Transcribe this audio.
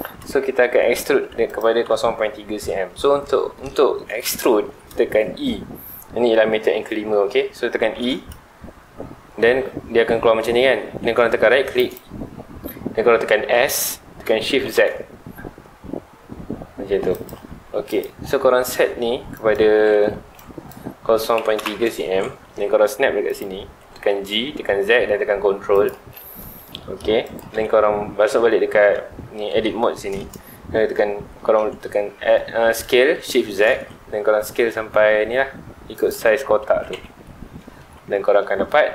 So kita akan extrude kepada 0.3 cm. So untuk extrude, tekan E. Ini ialah metod yang kelima, okey. So tekan E. Dan dia akan keluar macam ni kan. Dan kalau tekan right click, dan kalau tekan S, tekan shift Z, macam tu. Okey. So korang set ni kepada 0.3 cm. Dan korang snap dekat sini, tekan G, tekan Z dan tekan Control. Okey. Dan korang masuk balik dekat ni edit mode sini. Korang tekan scale, shift Z. Dan korang scale sampai ni lah, ikut size kotak tu. Dan korang akan dapat